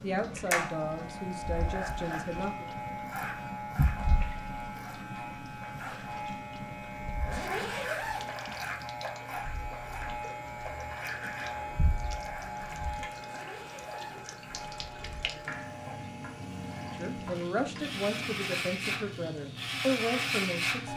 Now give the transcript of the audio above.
The outside dogs, whose digestions had not and rushed at once to the defense of her brother. There was from their 6